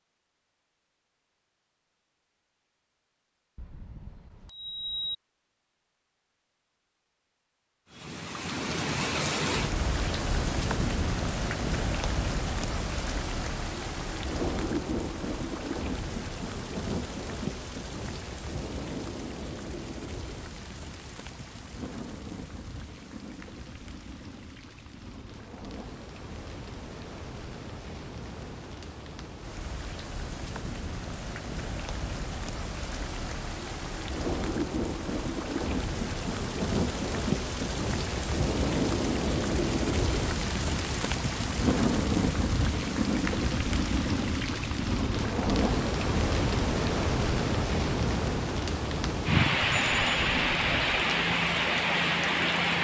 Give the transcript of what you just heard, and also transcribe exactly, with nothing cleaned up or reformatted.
(no speech)